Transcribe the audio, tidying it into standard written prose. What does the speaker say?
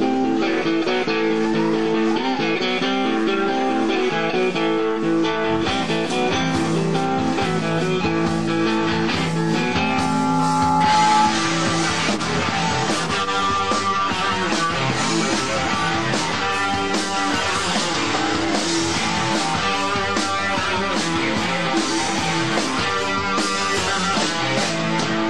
(no speech)